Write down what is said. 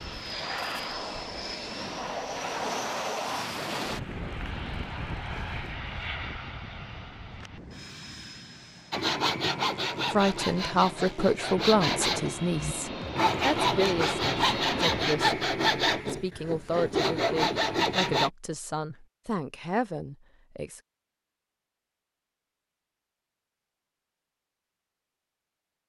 Frightened, half-reproachful glance at his niece. "That's bilious," said Chris, speaking authoritatively, like a doctor's son. "Thank heaven!"